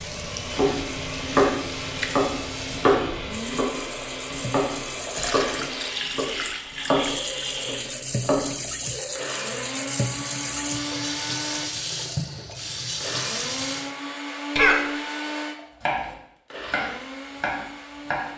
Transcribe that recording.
(no speech)